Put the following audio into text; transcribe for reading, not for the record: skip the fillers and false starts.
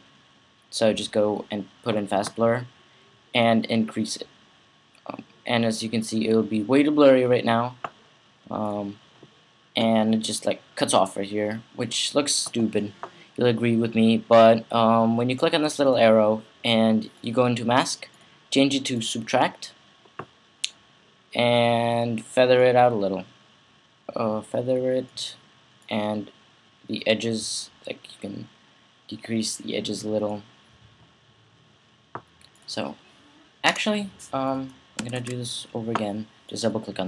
So just go and put in fast blur and increase it. And as you can see, it will be way too blurry right now. And it just like cuts off right here, which looks stupid. You'll agree with me, but when you click on this little arrow and you go into mask, change it to subtract and feather it out a little. Feather it, and the edges, like you can decrease the edges a little. So actually, I'm gonna do this over again. Just double click on